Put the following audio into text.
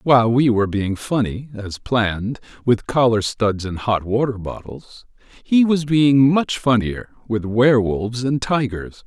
While we were being funny, as planned, with collar studs and hot water bottles, he was being much funnier with werewolves and tigers.